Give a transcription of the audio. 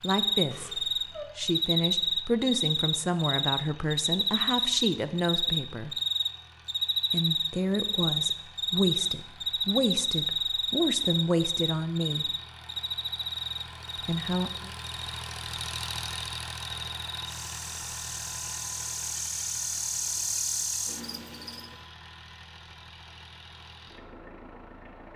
Like this, she finished, producing from somewhere about her person a half sheet of notepaper. And there it was, wasted, worse than wasted on me. And how...